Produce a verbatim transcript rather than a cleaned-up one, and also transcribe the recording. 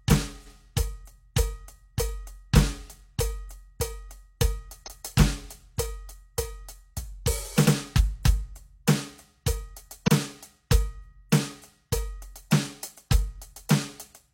(no speech)